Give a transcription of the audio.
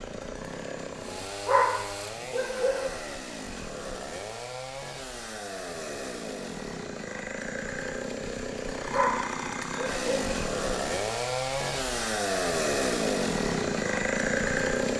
(no speech)